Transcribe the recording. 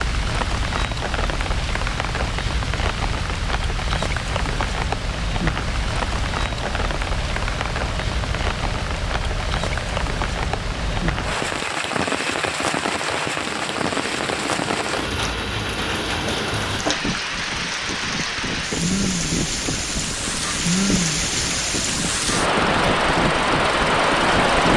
(no speech)